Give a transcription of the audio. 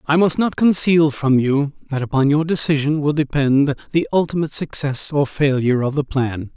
I must not conceal from you that upon your decision will depend the ultimate success or failure of the plan.